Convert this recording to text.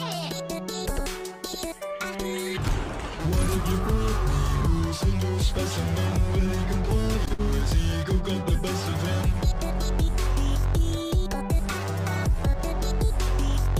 (no speech)